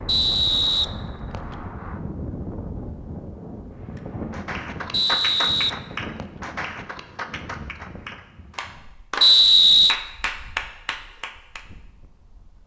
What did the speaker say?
(no speech)